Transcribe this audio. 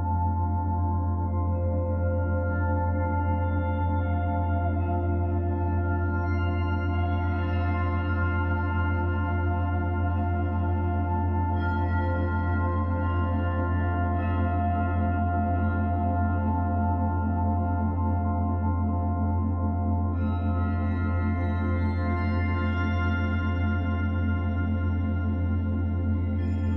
(no speech)